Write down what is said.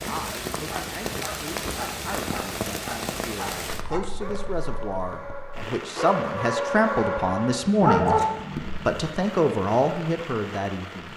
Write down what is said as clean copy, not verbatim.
Close to this reservoir, which someone has trampled upon this morning, but to think over all he had heard that evening.